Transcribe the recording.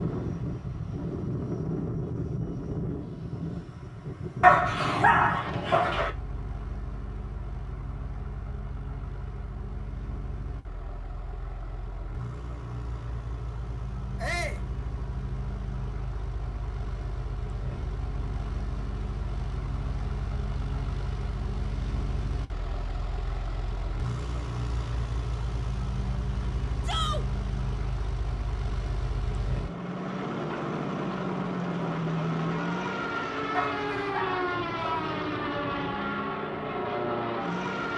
(no speech)